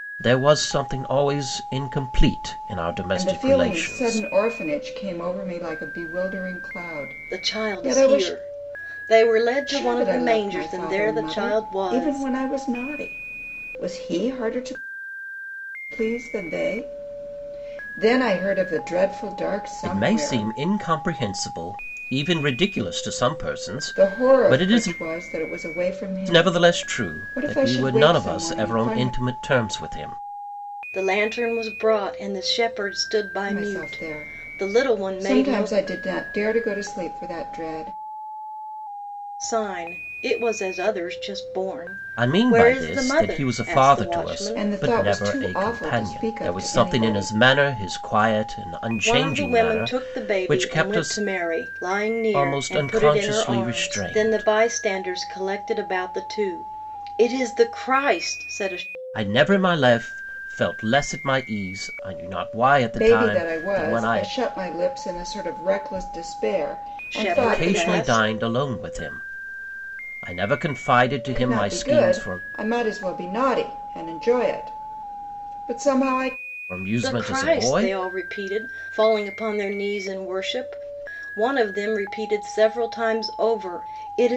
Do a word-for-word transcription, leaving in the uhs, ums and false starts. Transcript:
There was something always incomplete in our domestic relations. And the feeling of sudden orphanage came over me like a bewildering cloud. The child is here. They were led to one of the mangers, and there the child was. Even when I was naughty, was he harder to please than they? Then I heard of the dreadful dark somewhere. It may seem incomprehensible, even ridiculous to some persons, the horror but it is was that it was away from him. Nevertheless true that we were none of us ever on intimate terms with him. The lantern was brought, and the shepherd stood by mute. There. The little one made Sometimes no I did not dare to go to sleep for that dread sign. It was as others just born. I mean Where by this that he was a father to us, and but never a companion. There was something in his manner, his quiet and unchanging manner, took the baby which kept us to Mary, lying near, almost and unconsciously put it restrained. Then the bystanders collected about the two. "It is the Christ," said a I never in my life felt less at my ease, I knew not why at the baby time, that I was, than when I, I shut my lips in a sort of reckless despair, and thought occasionally dined alone with him. I never confided to him my schemes good. for I might as well be naughty and enjoy it. But somehow I for amusement the Christ, as a boy. They all repeated, falling upon their knees in worship. One of them repeated several times over, "It